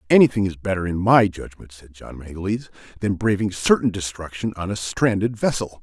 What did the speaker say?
Anything is better, in my judgment, said John Mangles, than braving certain destruction on a stranded vessel.